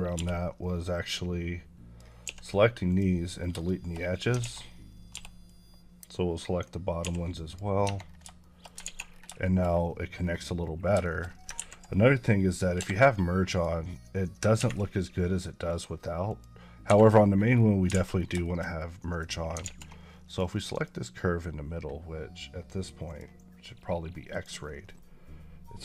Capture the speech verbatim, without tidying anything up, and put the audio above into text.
around that was actually selecting these and deleting the edges. So we'll select the bottom ones as well. And now it connects a little better. Another thing is that if you have merge on, it doesn't look as good as it does without. However, on the main one, we definitely do want to have merge on. So if we select this curve in the middle, which at this point should probably be X-rayed,